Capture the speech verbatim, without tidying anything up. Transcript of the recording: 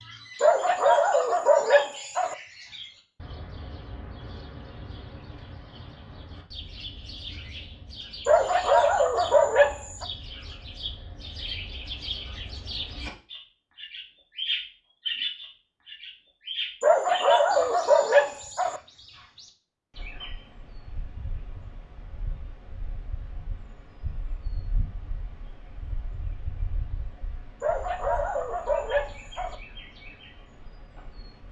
(no speech)